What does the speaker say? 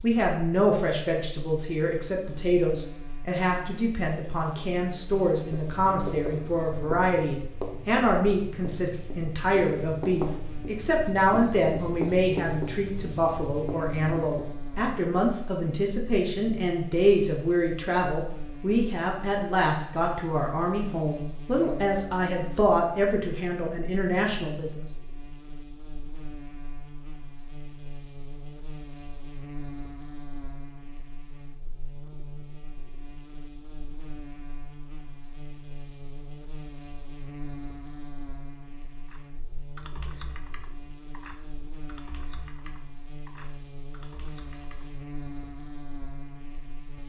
We have no fresh vegetables here except potatoes, and have to depend upon canned stores in the commissary for a variety, and our meat consists entirely of beef, except now and then when we may have a treat to buffalo or antelope. After months of anticipation and days of weary travel, we have at last got to our army home. Little as I had thought ever to handle an international business,